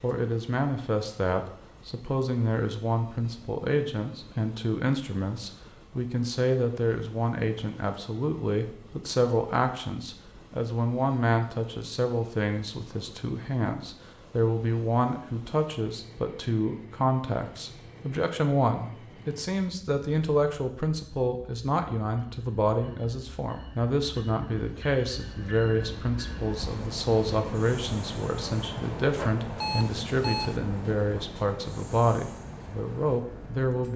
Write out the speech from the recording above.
For it is manifest that, supposing there is one principal agent, and two instruments, we can say that there is one agent absolutely, but several actions, as when one man touches several things with his two hands, there will be one who touches, but two contacts. Objection 1. It seems that the intellectual principle is not united to the body as its form. Now this would not be the case if the various principles of the soul's operations were essentially different and distributed in the various parts of the body. The rope there will